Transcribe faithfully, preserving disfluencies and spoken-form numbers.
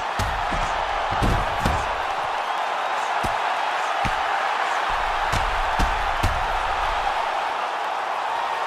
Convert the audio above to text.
(no speech)